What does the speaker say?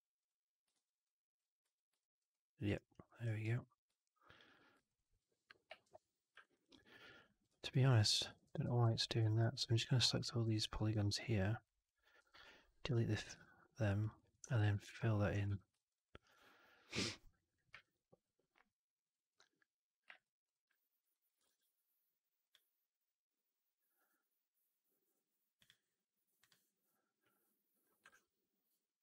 Yep, there we go. To be honest, don't know why it's doing that, so I'm just going to select all these polygons here, delete them, and then fill that in.